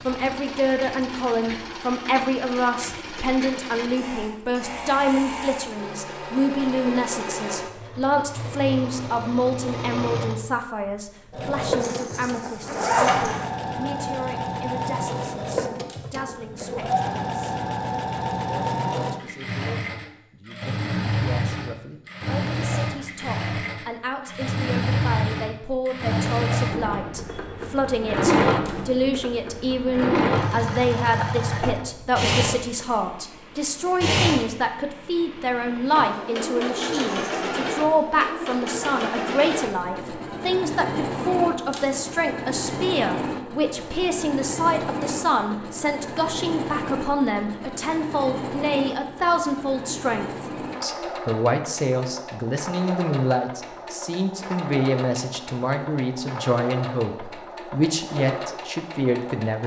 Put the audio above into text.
From every girder and column, from every arras, pendant and looping, burst diamond glitterings, ruby luminescences, lanced flames of molten emerald and sapphires, flashes of amethyst and opal, meteoric iridescences, dazzling spectrums. Did you say below? Did you get to yes, roughly? Over the city's top and out into the open valley they poured their torrents of light, flooding it, deluging it even as they had this pit that was the city's heart. Destroy things that could feed their own life into a machine to draw back from the sun a greater life. Things that could forge of their strength a spear, which, piercing the side of the sun, sent gushing back upon them a tenfold, nay, a thousandfold strength. Her white sails, glistening in the moonlight, seemed to convey a message to Marguerite of joy and hope, which yet she feared could never